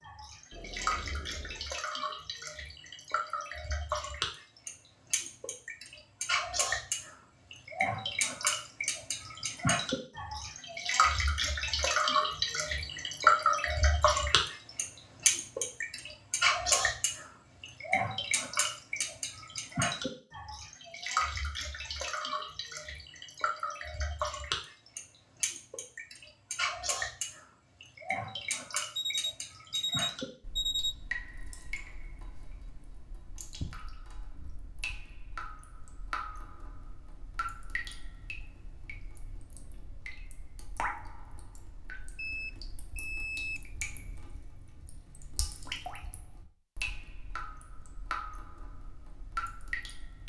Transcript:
(no speech)